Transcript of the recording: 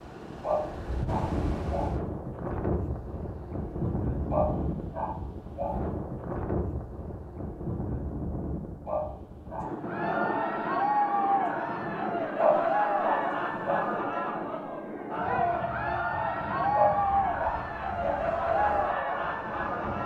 (no speech)